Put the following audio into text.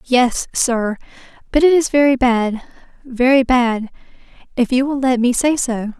"Yes, sir, but it is very bad, very bad, if you will let me say so."